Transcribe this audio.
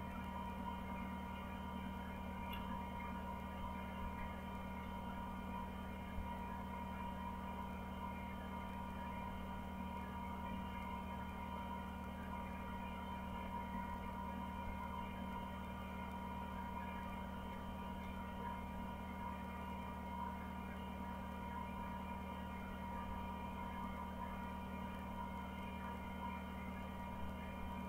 (no speech)